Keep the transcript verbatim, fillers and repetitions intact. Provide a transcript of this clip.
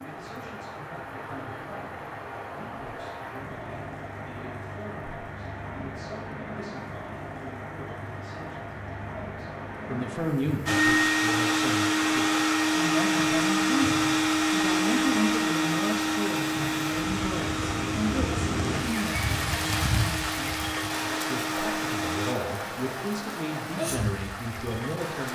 In the firm unit. Would instantly degenerate into a military